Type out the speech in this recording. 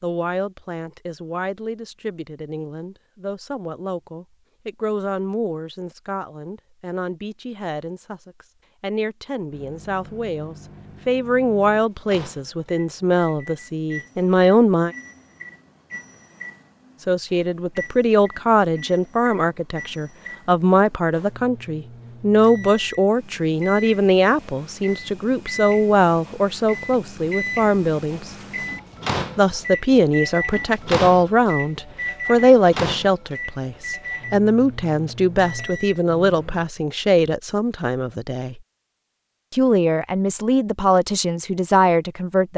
The wild plant is widely distributed in England, though somewhat local. It grows on moors in Scotland and on Beachy Head in Sussex, and near Tenby in South Wales, favoring wild places within smell of the sea. In my own mind, associated with the pretty old cottage and farm architecture of my part of the country. No bush or tree, not even the apple, seems to group so well or so closely with farm buildings. Thus the peonies are protected all round, for they like a sheltered place, and the mutans do best with even a little passing shade at some time of the day. Peculiar and mislead the politicians who desire to convert them